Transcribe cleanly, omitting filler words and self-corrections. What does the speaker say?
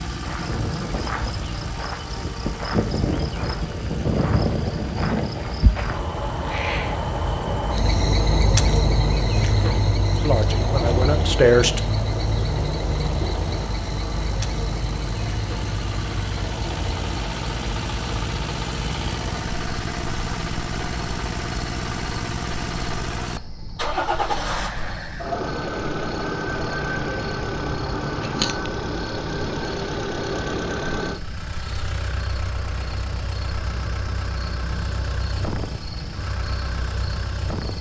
Logic when I went upstairs.